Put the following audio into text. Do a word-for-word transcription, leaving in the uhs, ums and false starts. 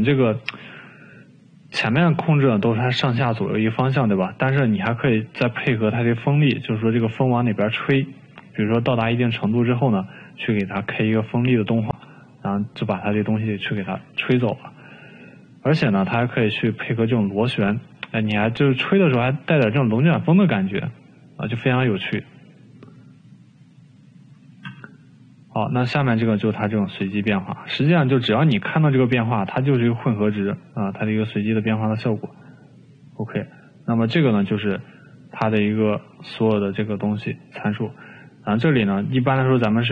这个前面控制的都是它上下左右一个方向，对吧？但是你还可以再配合它的风力，就是说这个风往哪边吹，比如说到达一定程度之后呢，去给它开一个风力的动画，然后就把它这东西去给它吹走了。而且呢，它还可以去配合这种螺旋，哎，你还就是吹的时候还带点这种龙卷风的感觉啊，就非常有趣。好，那下面这个就是它这种随机变化，实际上就只要你看到这个变化，它就是一个混合值啊，它的一个随机的变化的效果。OK， 那么这个呢就是它的一个所有的这个东西参数，啊，这里呢一般来说咱们是